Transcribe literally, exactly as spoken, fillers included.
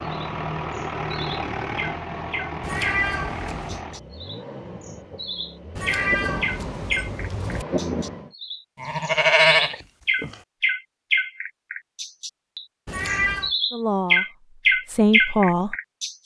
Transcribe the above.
The law. Saint Paul.